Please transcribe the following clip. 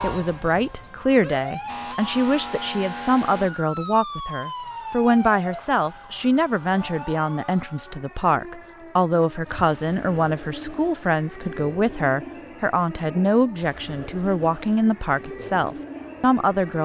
It was a bright, clear day, and she wished that she had some other girl to walk with her, for when by herself, she never ventured beyond the entrance to the park, although if her cousin or one of her school friends could go with her, her aunt had no objection to her walking in the park itself. Some other girl